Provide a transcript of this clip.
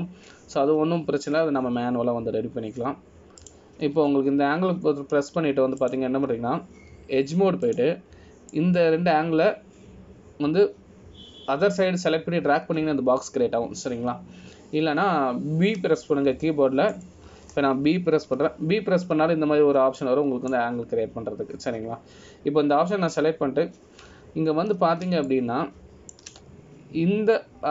So அது ஒன்றும் பிரச்சனை, அது நம்ம மேனுவலாக வந்து ரெடி பண்ணிக்கலாம். இப்போ உங்களுக்கு இந்த ஆங்கிள் ப்ரெஸ் பண்ணிவிட்டு வந்து பார்த்திங்க என்ன பண்ணுறீங்கன்னா எட்ஜ் மோட் போய்ட்டு இந்த 2 ஆங்கிளை வந்து அதர் சைடு செலக்ட் பண்ணி ட்ராக் பண்ணிங்கன்னா அந்த பாக்ஸ் கிரியேட் ஆகும் சரிங்களா. இல்லைனா பி ப்ரெஸ் பண்ணுங்கள் கீபோர்டில். இப்போ நான் பி ப்ரெஸ் பண்ணுறேன். பி ப்ரெஸ் பண்ணாலும் இந்த மாதிரி ஒரு ஆப்ஷன் வரும் உங்களுக்கு வந்து ஆங்கிள் கிரியேட் பண்ணுறதுக்கு சரிங்களா. இப்போ இந்த ஆப்ஷன் நான் செலக்ட் பண்ணிட்டு இங்கே வந்து பார்த்திங்க அப்படின்னா இந்த